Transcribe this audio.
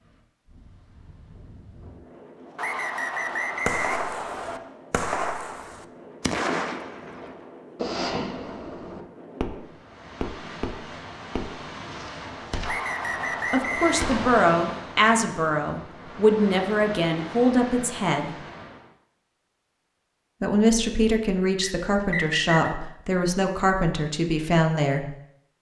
Of course, the burrow, as a burrow, would never again hold up its head. But when Mr. Peterkin reached the carpenter's shop, there was no carpenter to be found there.